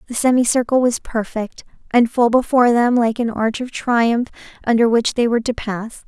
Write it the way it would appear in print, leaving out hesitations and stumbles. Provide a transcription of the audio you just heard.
The semicircle was perfect, and full before them like an arch of triumph under which they were to pass.